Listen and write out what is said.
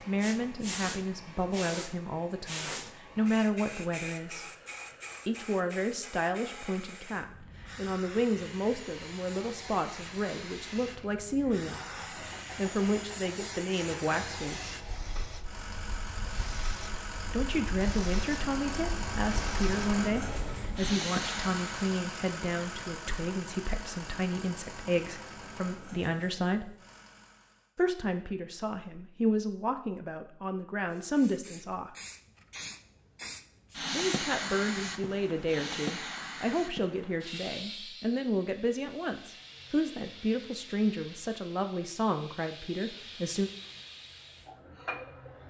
Merriment and happiness bubble out of him all the time, no matter what the weather is. Each wore a very stylish pointed cap, and on the wings of most of them were little spots of red which looked like sealing wax, and from which they get the name of waxwings. "Don't you dread the winter, Tommy Tit?" asked Peter one day, as he watched Tommy clinging head down to a twig as he pecked some tiny insect eggs from the underside. The first time Peter saw him, he was walking about on the ground some distance off. "Mrs. Catbird is delayed a day or two. I hope she'll get here today, and then we'll get busy at once. Who's that beautiful stranger with such a lovely song?" cried Peter, as soon